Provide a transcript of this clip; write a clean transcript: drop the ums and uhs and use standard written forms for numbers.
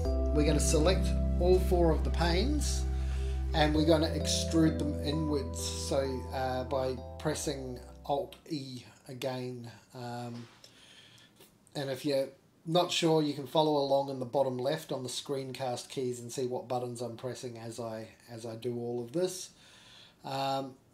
we're going to select all 4 of the panes and we're going to extrude them inwards. So by pressing Alt-E again, and if you're not sure, you can follow along in the bottom left on the screencast keys and see what buttons I'm pressing as I do all of this.